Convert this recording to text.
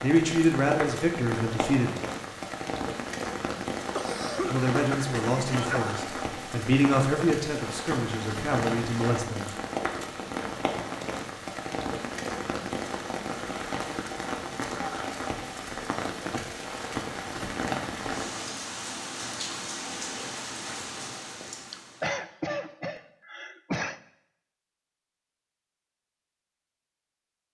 They retreated rather as victors than defeated, while their regiments were lost in the forest, and beating off every attempt of skirmishers or cavalry to molest them.